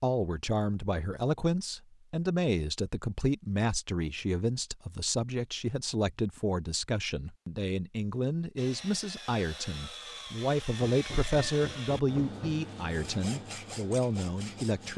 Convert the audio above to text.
All were charmed by her eloquence and amazed at the complete mastery she evinced of the subject she had selected for discussion. Today in England is Mrs. Ayrton, wife of the late Professor W.E. Ayrton, the well-known electrician.